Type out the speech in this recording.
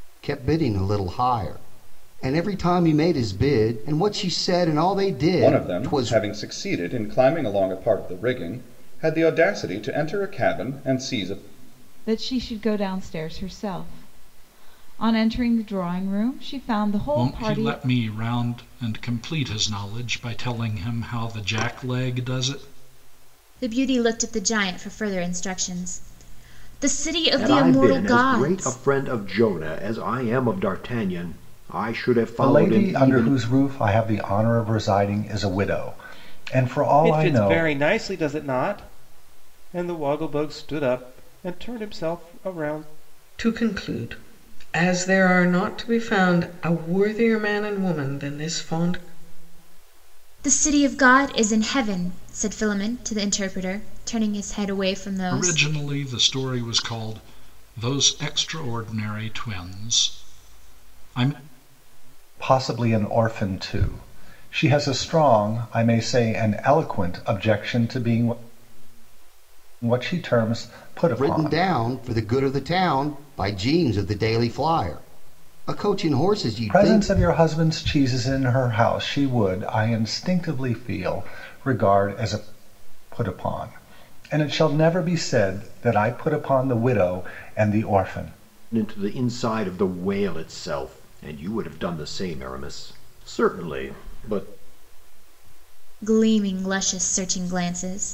kept bidding a little higher. And every time he made his bid, and what she said and all they did, one of them, having succeeded in climbing along a part of the rigging, had the audacity to enter a cabin and seize that she should go downstairs herself. On entering the drawing-room, she found the whole party... Won't he let me round and complete his knowledge by telling him how the jack-leg does it? The beauty looked at the giant for further instructions. The city of the immortal gods. As great a friend of Jonah as I am of D'Artagnan, I should have followed him. The lady under whose roof I have the honor of residing is a widow, and for all I know... It fits very nicely, does it not? And the Woggle-Bug stood up and turned himself around. To conclude, as there are not to be found a worthier man and woman than this fond... The city of God is in heaven, said Philemon to the interpreter, turning his head away from those... Originally, the story was called Those Extraordinary Twins. Possibly an orphan, too. She has a strong, I may say an eloquent, objection to being what she terms put upon. Written down for the good of the town by Jeeves of the Daily Flyer. A coach and horses, you'd Presence think. Of your husband's cheeses in her house she would, I instinctively feel, regard as a put upon. And it shall never be said that I put upon the widow and the orphan. Into the inside of the whale itself. And you would have done the same, Aramis. Certainly, but... Gleaming, luscious, searching glances.